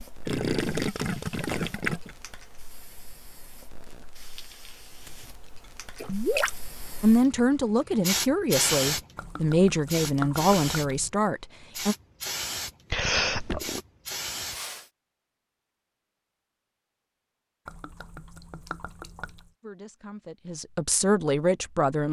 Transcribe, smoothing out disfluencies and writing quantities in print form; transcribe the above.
And then turned to look at him curiously. The Major gave an involuntary start. For discomfort, his absurdly rich brother